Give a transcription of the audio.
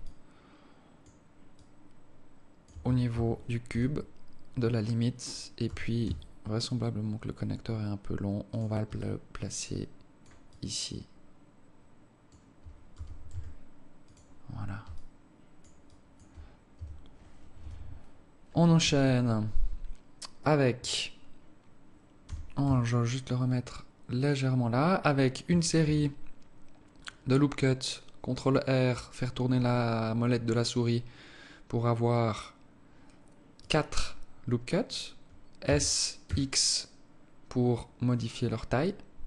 au niveau du cube de la limite, et puis vraisemblablement que le connecteur est un peu long, on va le placer ici. Voilà. On enchaîne avec, je vais juste le remettre légèrement là, avec une série de loop cut, CTRL R, faire tourner la molette de la souris pour avoir 4 loop cuts, S, X pour modifier leur taille.